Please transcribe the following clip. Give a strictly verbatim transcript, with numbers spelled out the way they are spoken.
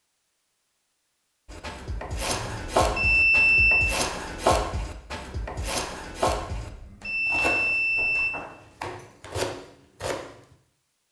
(no speech)